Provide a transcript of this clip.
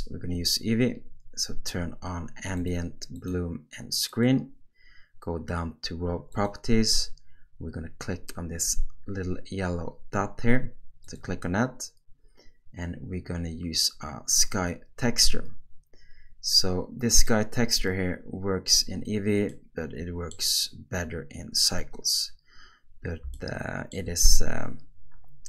we're going to use Eevee. So turn on ambient, bloom, and screen. Go down to world properties. We're going to click on this little yellow dot here. So click on that, and we're going to use a sky texture. So this sky texture here works in Eevee, but it works better in Cycles. But it is